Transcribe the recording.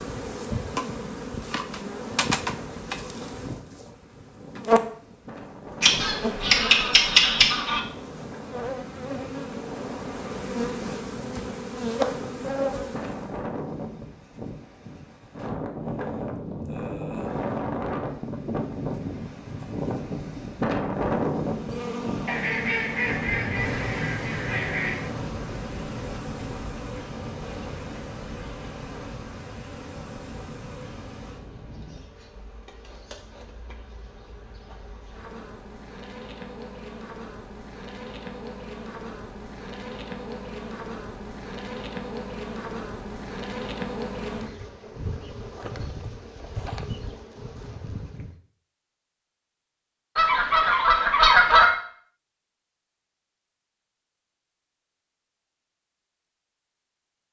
(no speech)